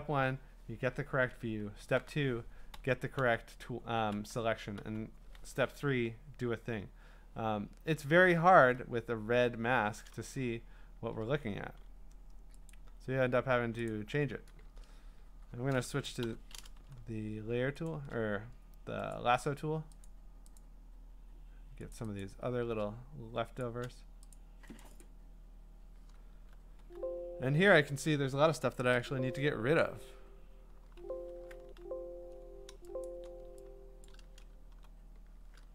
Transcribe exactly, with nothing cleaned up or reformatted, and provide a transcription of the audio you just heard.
one, you get the correct view. Step two, get the correct tool, um, selection. And step three, do a thing. Um, it's very hard with a red mask to see what we're looking at. So you end up having to change it. I'm going to switch to the layer tool, or the lasso tool. Get some of these other little leftovers. And here I can see there's a lot of stuff that I actually need to get rid of.